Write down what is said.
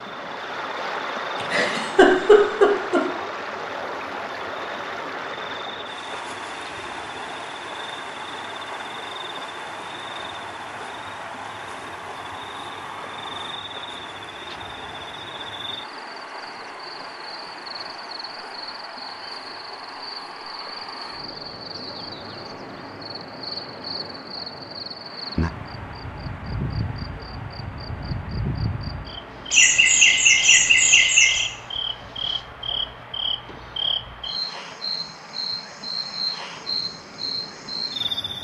(no speech)